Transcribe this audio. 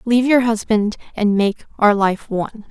Leave your husband and make our life one.